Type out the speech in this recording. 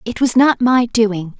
It was not my doing.